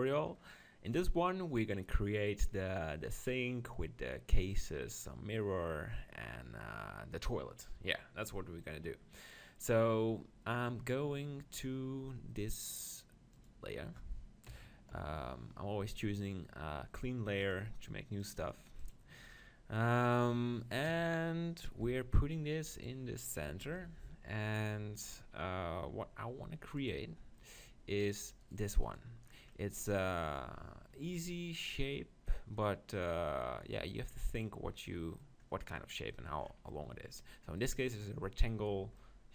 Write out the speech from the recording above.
tutorial. In this one, we're going to create the sink with the cases, some mirror, and the toilet. Yeah, that's what we're going to do. So I'm going to this layer. I'm always choosing a clean layer to make new stuff. And we're putting this in the center. And what I want to create is this one. It's easy shape, but yeah, you have to think what kind of shape and how long it is. So in this case, it's a rectangle